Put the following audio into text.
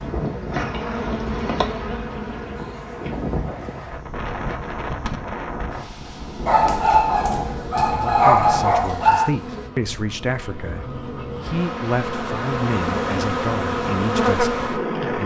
Such was the thief. Chris reached Africa. He left 5 men as a guard in each vessel.